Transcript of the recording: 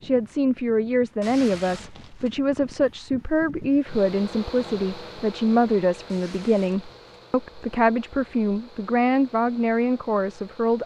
She had seen fewer years than any of us, but she was of such superb Evehood and simplicity that she mothered us from the beginning. The cabbage perfume, the grand Wagnerian chorus of hurled